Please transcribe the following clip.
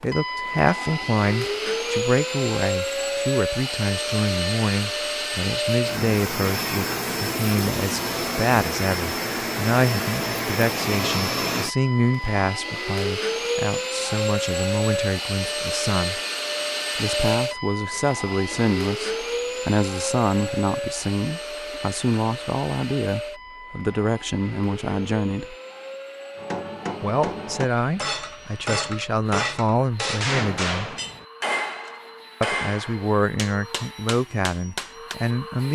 They looked half inclined to break away 2 or 3 times during the morning, but as midday approached, it became as bad as ever, and I had the vexation of seeing noon pass without so much as a momentary glimpse of the sun. This path was excessively sinuous, and as the sun could not be seen, I soon lost all idea of the direction in which I had journeyed. "Well," said I trust we shall not fall into the hand again." As we were in our low cabin, and